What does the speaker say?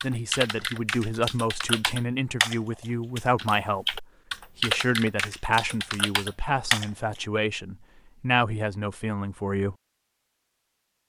Then he said that he would do his utmost to obtain an interview with you without my help. He assured me that his passion for you was a passing infatuation. Now he has no feeling for you.